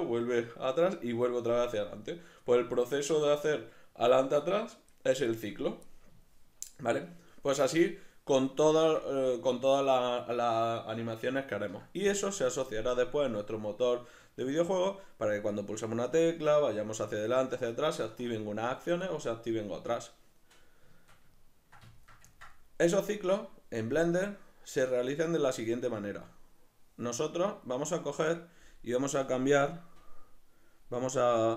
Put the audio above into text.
vuelve atrás y vuelve otra vez hacia adelante. Pues el proceso de hacer adelante-atrás es el ciclo, ¿vale? Pues así con todas las animaciones que haremos. Y eso se asociará después en nuestro motor de videojuego para que cuando pulsemos una tecla, vayamos hacia adelante, hacia atrás, se activen unas acciones o se activen otras. Esos ciclos en Blender se realizan de la siguiente manera. Nosotros vamos a coger y vamos a cambiar, vamos a